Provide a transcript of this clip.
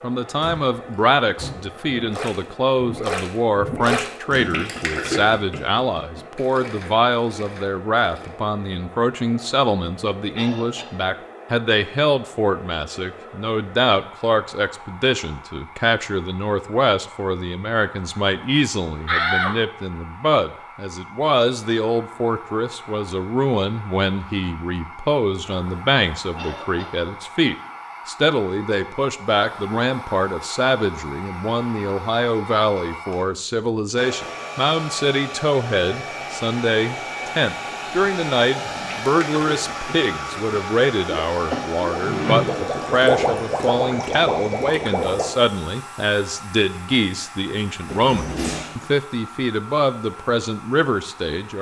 From the time of Braddock's defeat until the close of the war, French traders, with savage allies, poured the vials of their wrath upon the encroaching settlements of the English back. Had they held Fort Massac, no doubt Clark's expedition to capture the Northwest for the Americans might easily have been nipped in the bud. As it was, the old fortress was a ruin when he reposed on the banks of the creek at its feet. Steadily, they pushed back the rampart of savagery and won the Ohio Valley for civilization. Mound City Towhead, Sunday 10th. During the night, burglarious pigs would have raided our larder, but the crash of a falling kettle awakened us suddenly, as did geese, the ancient Romans. 50 feet above the present river stage